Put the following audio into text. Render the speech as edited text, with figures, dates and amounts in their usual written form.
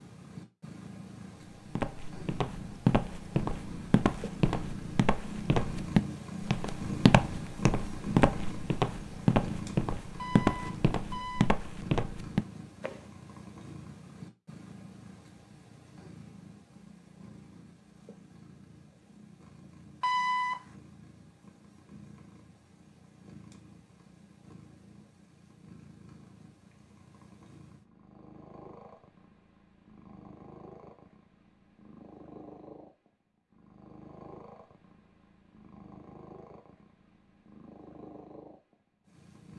(no speech)